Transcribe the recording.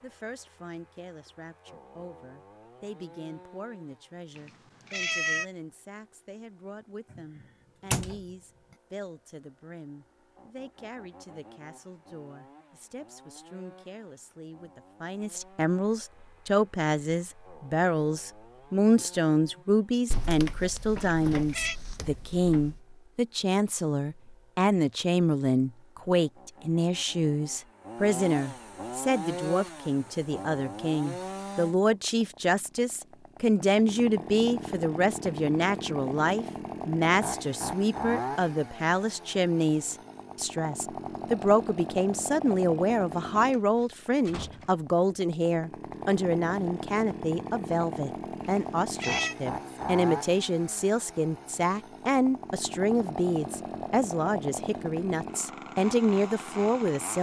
The first fine careless rapture over, they began pouring the treasure into the linen sacks they had brought with them, and these, filled to the brim, they carried to the castle door. The steps were strewn carelessly with the finest emeralds, topazes, beryls, moonstones, rubies, and crystal diamonds. The king, the chancellor, and the chamberlain quaked in their shoes. "Prisoner," said the dwarf king to the other king, "the Lord Chief Justice condemns you to be, for the rest of your natural life, master sweeper of the palace chimneys." Stressed, the broker became suddenly aware of a high-rolled fringe of golden hair under a nodding canopy of velvet, an ostrich tip, an imitation sealskin sack, and a string of beads as large as hickory nuts, ending near the floor with a silver